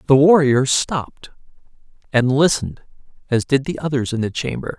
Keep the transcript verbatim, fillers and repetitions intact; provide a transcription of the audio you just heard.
The warrior stopped and listened, as did the others in the chamber.